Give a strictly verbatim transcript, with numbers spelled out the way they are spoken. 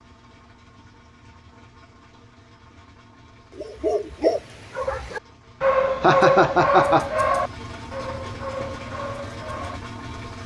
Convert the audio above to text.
Ha ha ha ha ha!